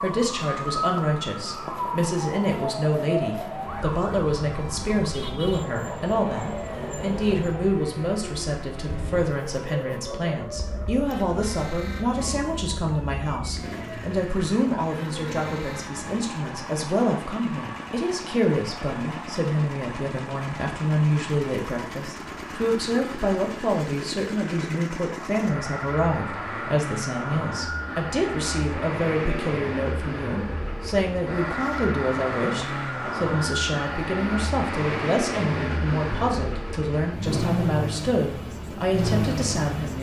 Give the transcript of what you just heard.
Her discharge was unrighteous. Mrs. Innitt was no lady. The butler was in a conspiracy to ruin her, and all that. Indeed, her mood was most receptive to the furtherance of Henriette's plans. You have all the supper, not a sandwich has come to my house, and I presume all of Mr. Jakubowski's instruments as well have come here. It is curious, Bunny, said Henriette the other morning after an unusually late breakfast, to observe by what quality certain of these Newport families have arrived, as the saying is. I did receive a very peculiar note from you, saying that you would kindly do as I wished, said Mrs. Shagg, beginning herself to look less angry and more puzzled to learn just how the matter stood. I attempted to sound him